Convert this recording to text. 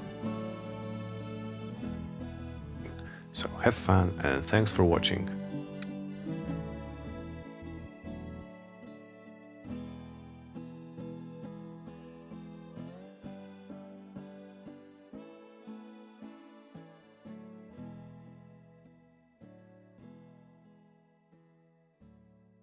So have fun and thanks for watching.